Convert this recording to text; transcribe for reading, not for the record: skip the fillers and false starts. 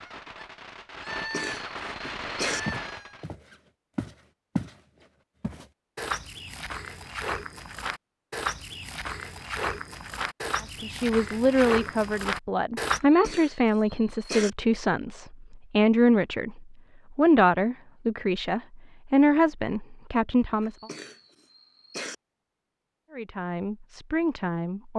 She was literally covered with blood. My master's family consisted of 2 sons, Andrew and Richard, 1 daughter, Lucretia, and her husband, Captain Thomas. Springtime,